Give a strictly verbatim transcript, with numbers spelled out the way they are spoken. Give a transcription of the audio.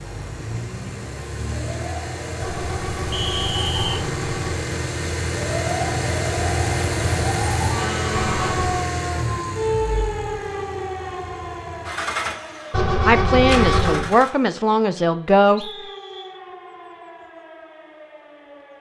My plan is to work them as long as they'll go,